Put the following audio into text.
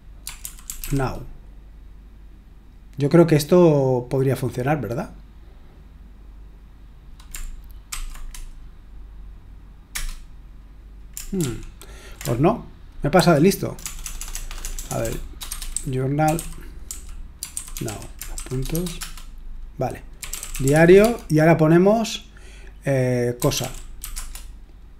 Now. Yo creo que esto podría funcionar, ¿verdad? Pues no, me pasa de listo. A ver, journal, no, puntos, vale, diario, y ahora ponemos cosa.